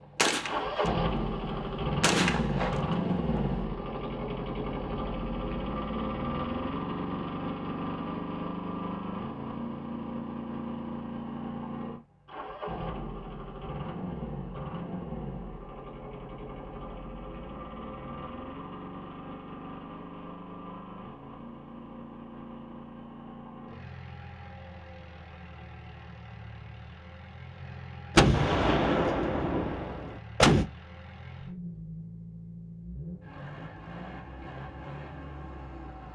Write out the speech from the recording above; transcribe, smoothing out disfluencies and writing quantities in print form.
(no speech)